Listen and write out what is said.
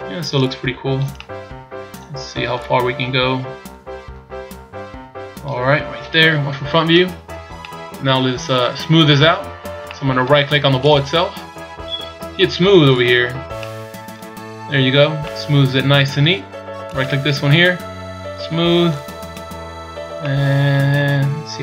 Yeah, so it looks pretty cool. Let's see how far we can go. Alright, right there, one for front view. Now let's smooth this out. So I'm going to right click on the ball itself. Hit smooth over here. There you go. Smooths it nice and neat. Right click this one here. Smooth. And see